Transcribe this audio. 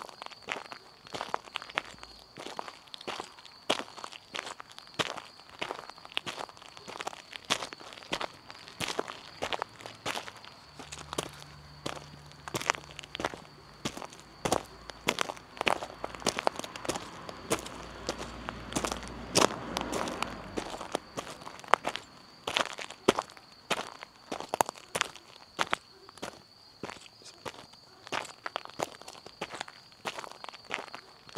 (no speech)